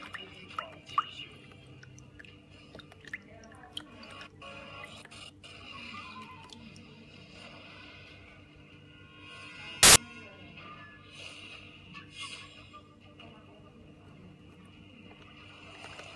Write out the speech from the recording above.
(no speech)